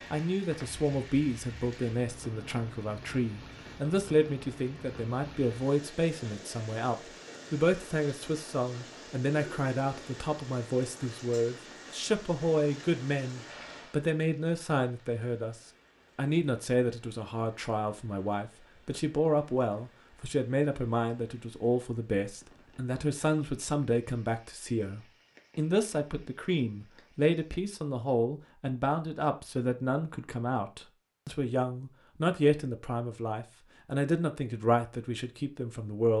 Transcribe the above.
I knew that a swarm of bees had built their nests in the trunk of our tree, and this led me to think that there might be a void space in it somewhere up. We both sang a Swiss song, and then I cried out at the top of my voice these words, "Ship ahoy, good men!" But they made no sign that they heard us. I need not say that it was a hard trial for my wife, but she bore up well, for she had made up her mind that it was all for the best, and that her sons would some day come back to see her. In this I put the cream, laid a piece on the hole, and bound it up so that none could come out. We were young, not yet in the prime of life, and I did not think it right that we should keep them from the world.